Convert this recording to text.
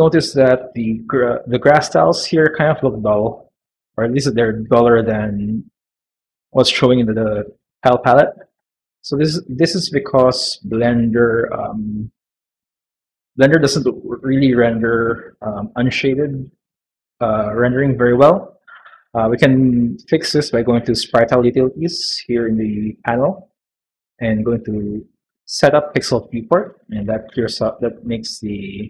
notice that the grass tiles here kind of look dull, or at least they're duller than what's showing in the tile palette. So this is because Blender doesn't really render unshaded rendering very well. We can fix this by going to Sprite Tile Utilities here in the panel and going to Setup Pixel Viewport, and that makes the